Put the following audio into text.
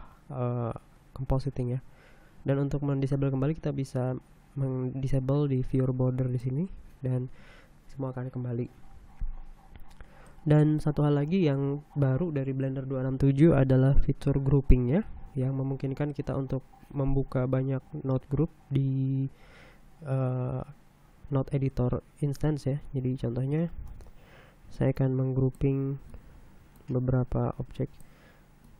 compositing ya. Dan untuk mendisable kembali kita bisa mendisable di viewer border di sini dan semua akan kembali. Dan satu hal lagi yang baru dari Blender 267 adalah fitur groupingnya, yang memungkinkan kita untuk membuka banyak node group di node editor instance ya. Jadi contohnya saya akan menggrouping beberapa objek